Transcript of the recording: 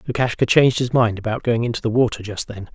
Lukashka changed his mind about going into the water just then.